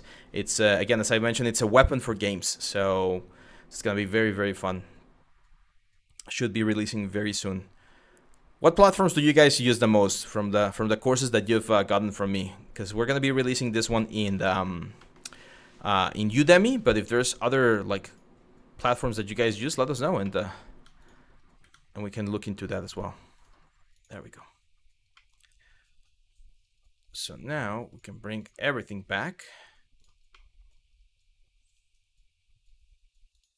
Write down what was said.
It's again, as I mentioned, it's a weapon for games, so it's gonna be very, very fun. Should be releasing very soon. What platforms do you guys use the most from the courses that you've gotten from me? Because we're gonna be releasing this one in Udemy, but if there's other like platforms that you guys use, let us know, and we can look into that as well. There we go. So now we can bring everything back.